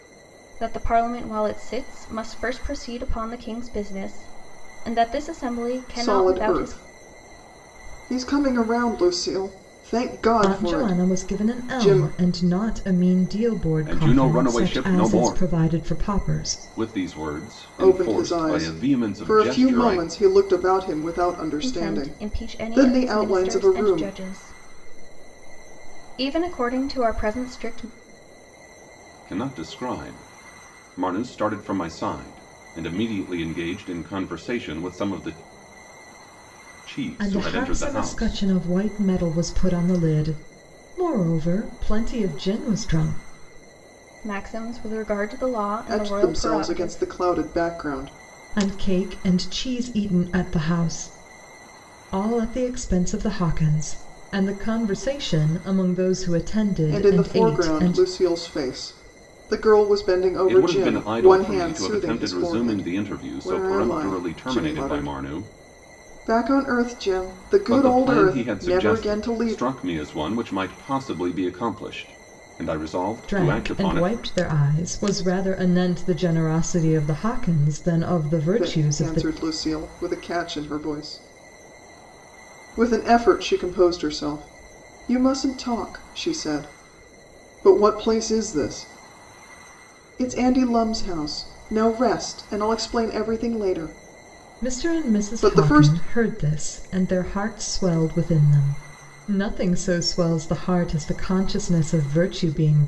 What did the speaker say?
that the Parliament, while it sits, must first proceed upon the King's business, and that this assembly cannot Solid without Earth. He's coming around, Lucille. Thank God for Joanna was given an elm and not a mean deal board coffin such as is provided for paupers. With these words, opened his eyes. By a vehemence of for a few moments he looked about him without understanding. Then the outlines of a room. Even according to our present strict... Cannot describe. Marnus started from my side, and immediately engaged in conversation with some of the chiefs who had entered the house. And a scutcheon of white metal was put on the lid. Moreover, plenty of gin was drunk. Maxims with regard to the law and the royal themselves against the clouded background. And cake and cheese eaten at the house. All at the expense of the Hawkins. And the conversation among those who attended and in the foreground, Lucille's face. The girl was bending over Jim, one hand soothing his forehead. Resuming the interview so peremptorily terminated by Marnu. Back on Earth, Jim. The good old Earth, never again to leave. Struck me as one which might possibly be accomplished, and I resolved to act upon it. And wiped their eyes was rather anent the generosity of the Hawkins than of the virtues of the... answered Lucille, with a catch in her voice. With an effort she composed herself. You mustn't talk, she said. But what place is this? It's Andy Lum's house. Now rest, and I'll explain everything later. Mr. and Mrs. Hawkins heard this, and their hearts swelled within them. Nothing so swells the heart as the consciousness of virtue being